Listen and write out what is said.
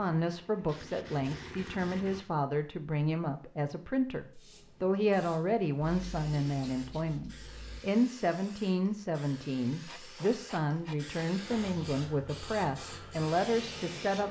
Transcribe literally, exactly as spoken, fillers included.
fondness for books at length determined his father to bring him up as a printer, though he had already one son in that employment. In seventeen seventeen, this son returned from England with a press and letters to set up